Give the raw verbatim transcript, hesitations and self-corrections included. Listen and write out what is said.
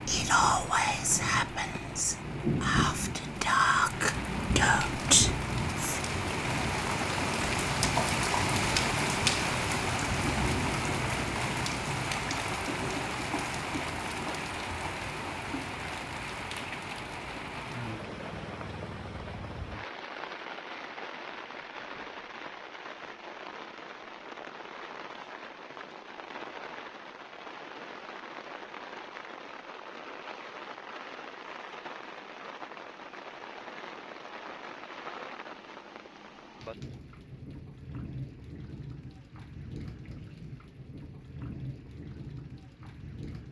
It always happens after dark. Don't. But